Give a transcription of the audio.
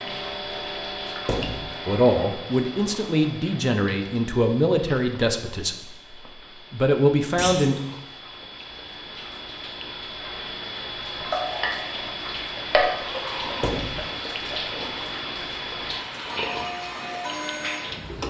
It all would instantly degenerate into a military despotism. But it will be found in...